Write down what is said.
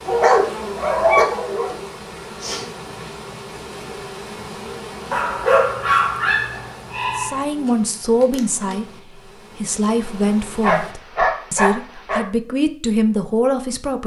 Sighing one sobbing sigh, his life went forth. Nasir had bequeathed to him the whole of his property.